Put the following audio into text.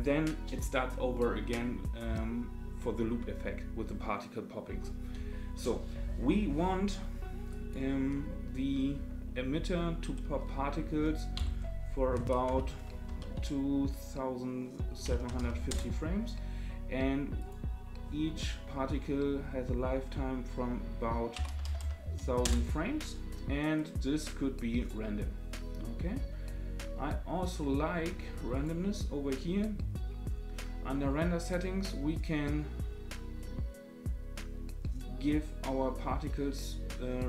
Then it starts over again for the loop effect with the particle poppings. So we want the emitter to pop particles for about 2750 frames, and each particle has a lifetime from about 1000 frames, and this could be random. Okay, I also like randomness over here. Under render settings we can give our particles